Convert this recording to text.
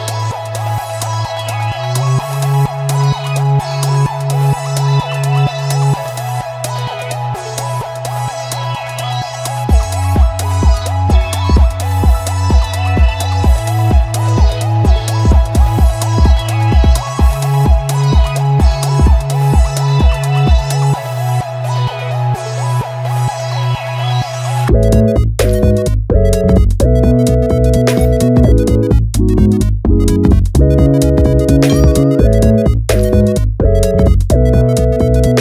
(no speech)